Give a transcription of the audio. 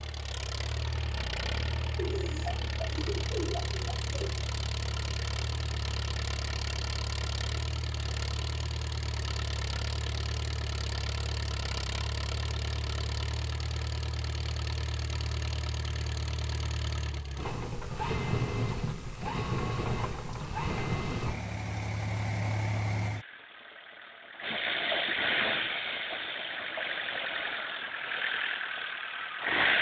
(no speech)